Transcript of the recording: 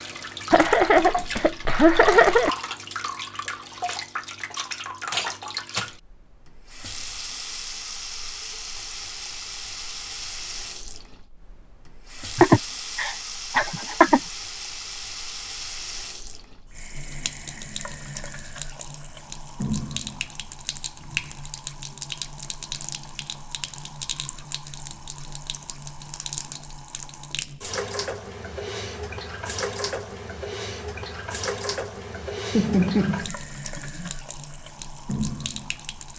(no speech)